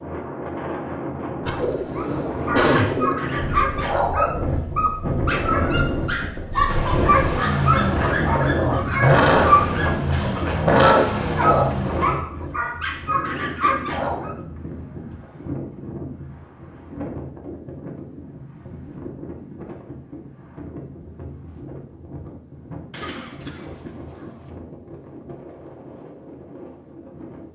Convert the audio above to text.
(no speech)